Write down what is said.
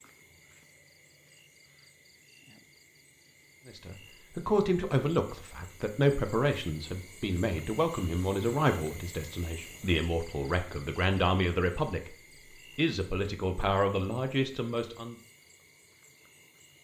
Had caused him to overlook the fact that no preparations had been made to welcome him on his arrival at his destination. The immortal wreck of the Grand Army of the Republic is a political power of the largest and most